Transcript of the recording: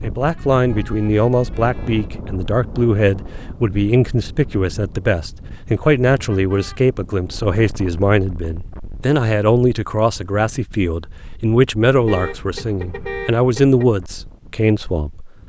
A black line between the almost black beak and the dark blue head would be inconspicuous at the best, and quite naturally would escape a glimpse so hasty as mine had been. Then I had only to cross a grassy field, in which meadow larks were singing, and I was in the woods, Cane Swamp.